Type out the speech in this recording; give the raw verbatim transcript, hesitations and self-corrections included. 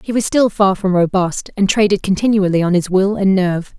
He was still far from robust and traded continually on his will and nerve.